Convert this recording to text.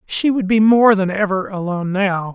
She would be more than ever alone now.